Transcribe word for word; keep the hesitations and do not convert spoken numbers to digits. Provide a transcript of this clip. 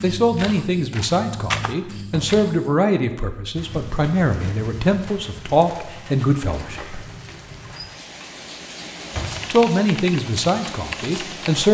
They sold many things besides coffee, and served a variety of purposes, but primarily they were temples of talk and good fellowship. Sold many things besides coffee, and served